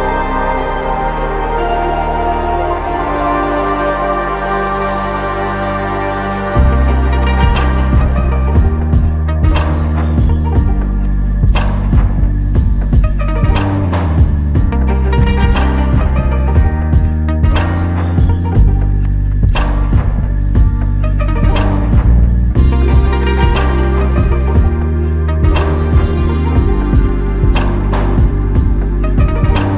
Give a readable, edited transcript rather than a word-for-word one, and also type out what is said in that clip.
(no speech)